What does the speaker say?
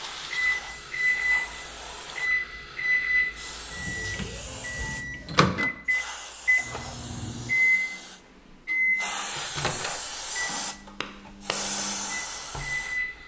(no speech)